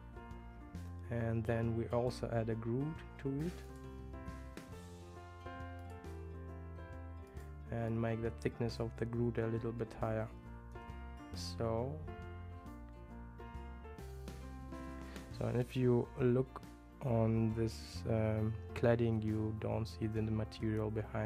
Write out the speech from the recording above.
and then we also add a groove to it and make the thickness of the groove a little bit higher. So and if you look on this cladding, you don't see the material behind.